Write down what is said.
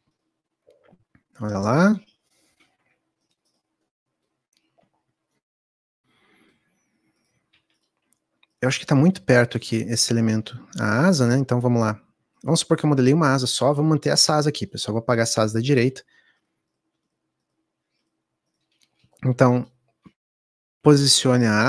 Olha lá. Eu acho que está muito perto aqui esse elemento, a asa, né? Então vamos lá. Vamos supor que eu modelei uma asa só, vamos manter essa asa aqui, pessoal. Vou apagar essa asa da direita. Então, posicione a